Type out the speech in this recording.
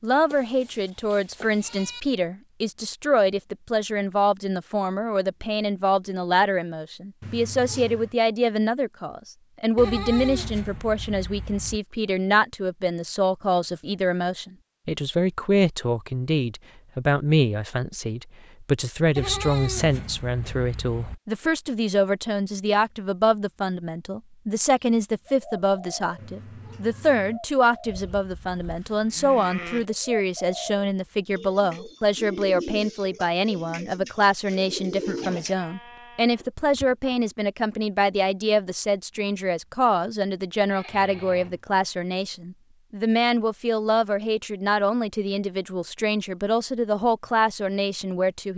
Love or hatred towards, for instance, Peter, is destroyed if the pleasure involved in the former, or the pain involved in the latter emotion, be associated with the idea of another cause, and will be diminished in proportion as we conceive Peter not to have been the sole cause of either emotion. It was very queer talk indeed, about me, I fancied, but a thread of strong sense ran through it all. The first of these overtones is the octave above the fundamental, the second is the fifth above this octave, the third 2 octaves above the fundamental, and so on through the series as shown in the figure below, pleasurably or painfully by anyone, of a class or nation different from his own. And if the pleasure or pain has been accompanied by the idea of the said stranger as cause, under the general category of the class or nation, the man will feel love or hatred not only to the individual stranger, but also to the whole class or nation whereto